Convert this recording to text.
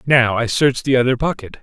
Now I search the other pocket.